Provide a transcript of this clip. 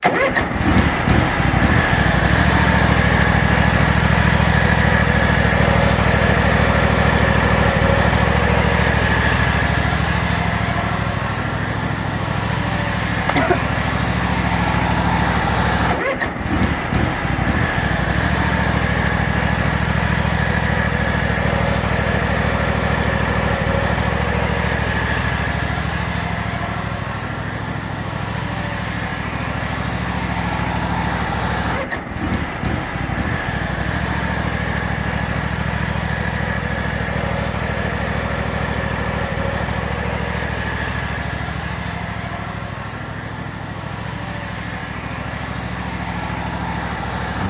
(no speech)